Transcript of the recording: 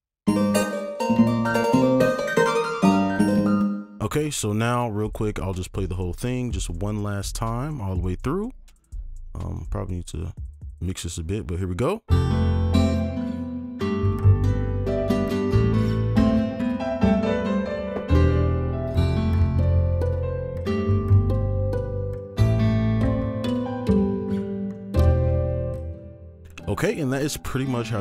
Okay, so now real quick, I'll just play the whole thing just one last time all the way through. Probably need to mix this a bit, but here we go. Okay, and that is pretty much how